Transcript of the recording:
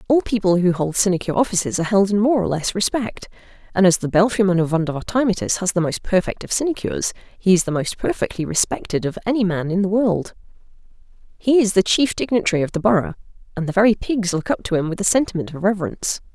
All people who hold sinecure offices are held in more or less respect, and as the belfryman of Vondervotteimittis has the most perfect of sinecures, he is the most perfectly respected of any man in the world. He is the chief dignitary of the borough, and the very pigs look up to him with a sentiment of reverence.